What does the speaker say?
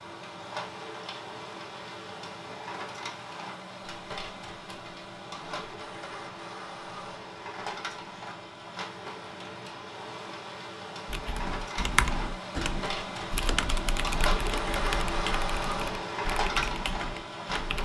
(no speech)